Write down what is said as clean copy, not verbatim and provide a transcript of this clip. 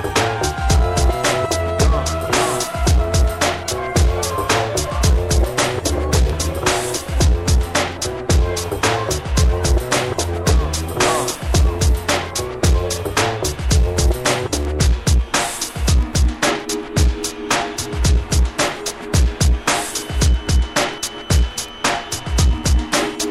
(no speech)